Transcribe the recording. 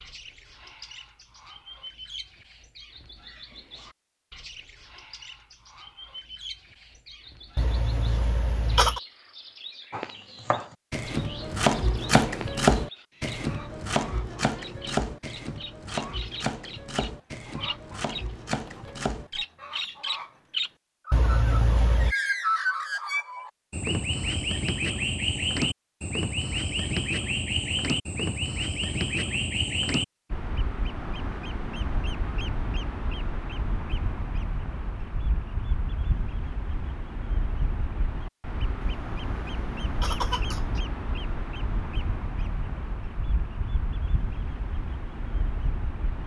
(no speech)